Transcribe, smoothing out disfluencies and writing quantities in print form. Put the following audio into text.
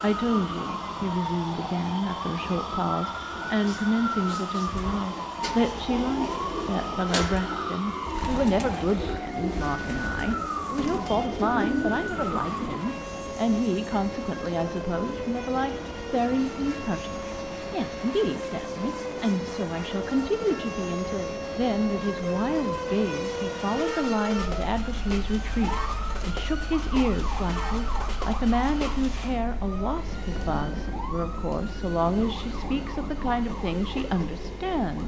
"I told you," he resumed again after a short pause, and commencing with a gentle laugh, "that she liked that fellow Braxton. We were never good friends, Mark and I. It was no fault of mine, but I never liked him, and he, consequently, I suppose, never liked Barry Newcastle." "Yes, indeed, Stanley, and so I shall continue to be until—" Then, with his wild gaze, he followed the line of his adversary's retreat, and shook his ears slightly, like a man at whose hair a wasp has buzzed, where, of course, so long as she speaks of the kind of thing she understands,